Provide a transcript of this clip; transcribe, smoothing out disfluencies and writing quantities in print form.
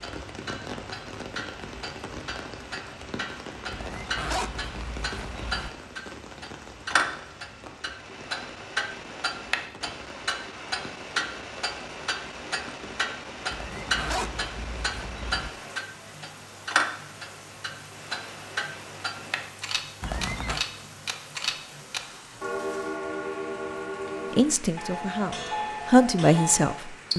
Instinct overhauled, hunting by himself.